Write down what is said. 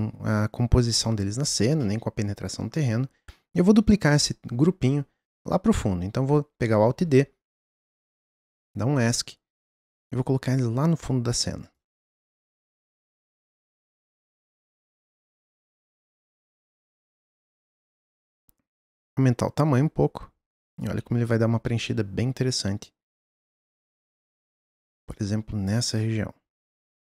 a composição deles na cena, nem com a penetração no terreno. E eu vou duplicar esse grupinho lá para o fundo. Então vou pegar o Alt D, dar um ESC e vou colocar eles lá no fundo da cena. Aumentar o tamanho um pouco. E olha como ele vai dar uma preenchida bem interessante. Por exemplo, nessa região.